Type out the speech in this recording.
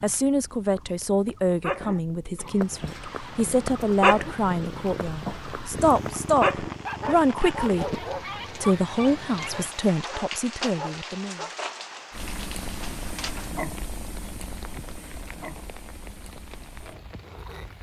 As soon as Corvetto saw the ogre coming with his kinsfolk, he set up a loud cry in the courtyard. "Stop! Stop! Run quickly!" till the whole house was turned topsy-turvy with the noise.